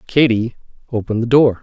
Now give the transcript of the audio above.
Katie opened the door.